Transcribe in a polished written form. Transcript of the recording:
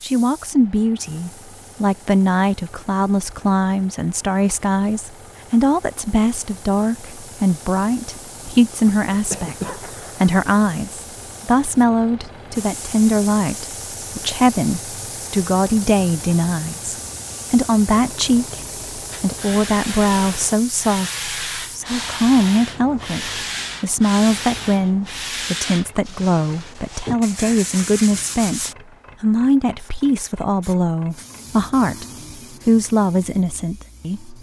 She walks in beauty, like the night of cloudless climes and starry skies, and all that's best of dark and bright heats in her aspect, and her eyes, thus mellowed to that tender light which heaven to gaudy day denies. And on that cheek, and o'er that brow so soft, so calm yet eloquent, the smiles that win, the tints that glow, that tell of days in goodness spent, a mind at peace with all below, a heart whose love is innocent.